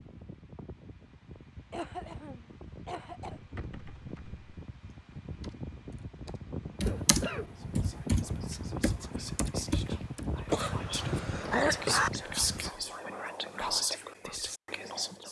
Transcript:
(no speech)